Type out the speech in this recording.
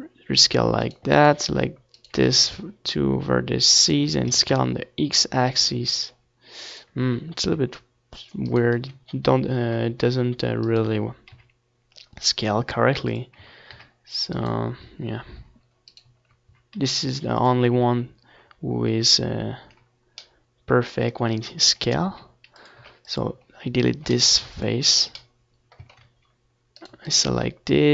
rescale like that. Select this to vertices and scale on the x-axis. It's a little bit weird. It doesn't really scale correctly. So yeah, this is the only one who is perfect when it scale. So I delete this face. I select this.